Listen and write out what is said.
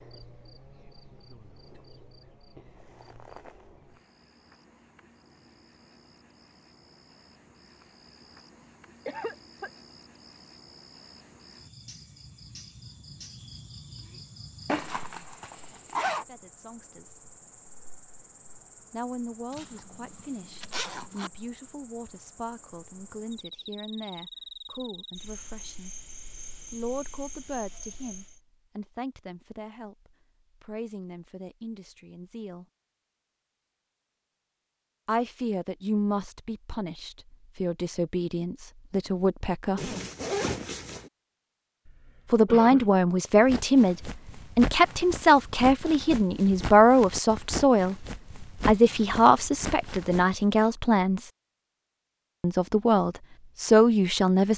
Feathered songsters. Now when the world was quite finished, and the beautiful water sparkled and glinted here and there, cool and refreshing, the Lord called the birds to him, and thanked them for their help, praising them for their industry and zeal. "I fear that you must be punished for your disobedience, little woodpecker." For the blindworm was very timid, and kept himself carefully hidden in his burrow of soft soil, as if he half suspected the nightingale's plans. Of the world, so you shall never